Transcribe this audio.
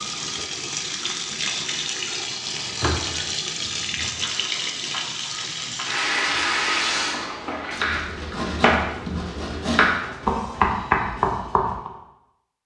(no speech)